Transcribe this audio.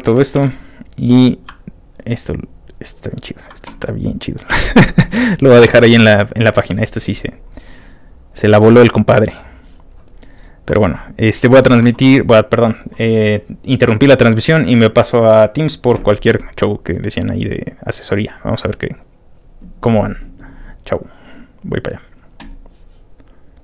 todo esto. Y esto está bien chido. Esto está bien chido. Lo voy a dejar ahí en la página. Esto sí se la voló el compadre. Pero bueno, voy a transmitir, interrumpí la transmisión y me paso a Teams por cualquier show que decían ahí de asesoría. Vamos a ver cómo van. Chau, voy para allá.